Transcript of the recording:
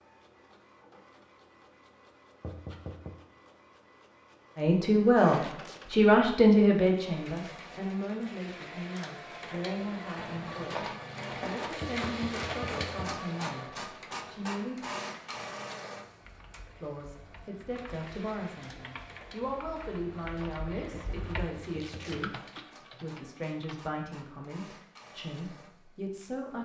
Made too well. She rushed into her bedchamber, and a moment later came out, wearing her hat and cloak. A little sentiment of trouble crossed her mind. She nearly Claus had stepped up to borrow something. "You are wilfully blind now, miss, if you don't see its truth," was the stranger's biting comment, trim, yet so